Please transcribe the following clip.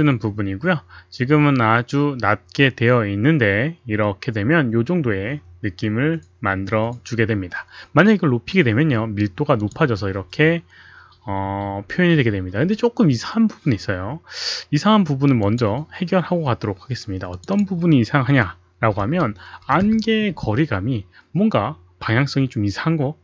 쓰는 부분이고요. 지금은 아주 낮게 되어 있는데 이렇게 되면 이 정도의 느낌을 만들어 주게 됩니다. 만약 이걸 높이게 되면요, 밀도가 높아져서 이렇게 표현이 되게 됩니다. 근데 조금 이상한 부분이 있어요. 이상한 부분은 먼저 해결하고 가도록 하겠습니다. 어떤 부분이 이상하냐 라고 하면 안개의 거리감이 뭔가 방향성이 좀 이상한 거